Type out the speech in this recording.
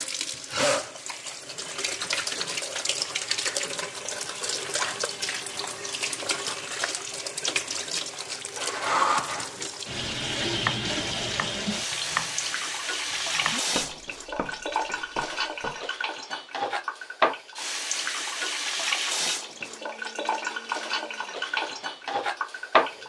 (no speech)